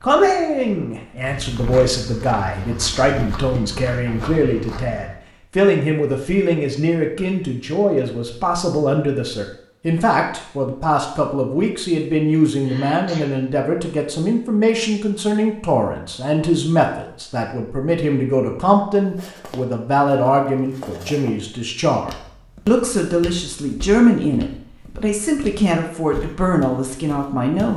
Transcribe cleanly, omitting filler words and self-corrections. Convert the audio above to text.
"Coming!" answered the voice of the guide, its strident tones carrying clearly to Tad, filling him with a feeling as near akin to joy as was possible under the circumstances. In fact, for the past couple of weeks he had been using the man in an endeavor to get some information concerning Torrance and his methods that would permit him to go to Compton with a valid argument for Jimmy's discharge. It looks so deliciously German in it, but I simply can't afford to burn all the skin off my nose.